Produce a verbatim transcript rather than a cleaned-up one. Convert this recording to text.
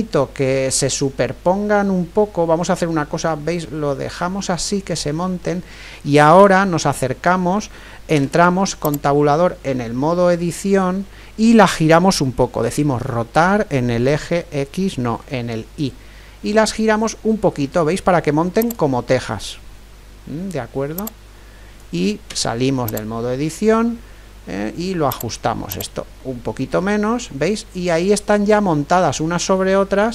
que se superpongan un poco. Vamos a hacer una cosa, veis, lo dejamos así, que se monten, y ahora nos acercamos, entramos con tabulador en el modo edición y la giramos un poco, decimos rotar en el eje X, no, en el Y, y las giramos un poquito, veis, para que monten como tejas, ¿de acuerdo? Y salimos del modo edición, Eh, y lo ajustamos esto un poquito menos, ¿veis? Y ahí están ya montadas unas sobre otras